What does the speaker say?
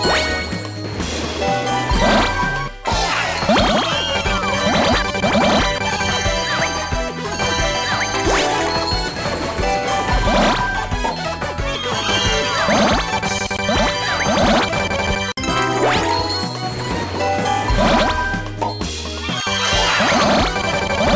(no speech)